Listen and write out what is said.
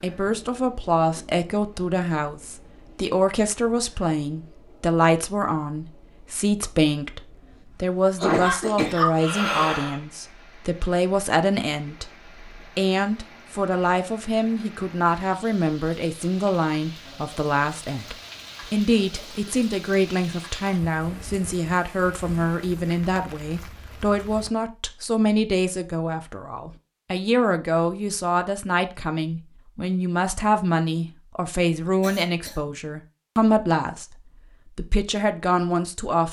A burst of applause echoed through the house. The orchestra was playing. The lights were on. Seats banged. There was the bustle of the rising audience. The play was at an end. And, for the life of him, he could not have remembered a single line of the last act. Indeed, it seemed a great length of time now since he had heard from her even in that way, though it was not so many days ago after all. A year ago you saw this night coming, when you must have money or face ruin and exposure. Come at last. The picture had gone once too often